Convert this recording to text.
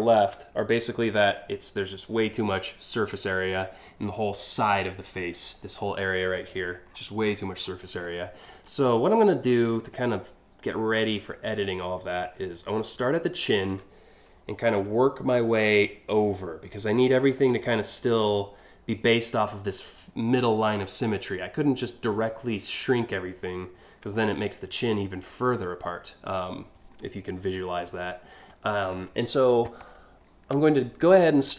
left are basically that there's just way too much surface area in the whole side of the face. This whole area right here, just way too much surface area. So what I'm gonna do to kind of get ready for editing all of that is I want to start at the chin and kind of work my way over, because I need everything to kind of still be based off of this middle line of symmetry. I couldn't just directly shrink everything, because then it makes the chin even further apart, if you can visualize that. And so I'm going to go ahead and start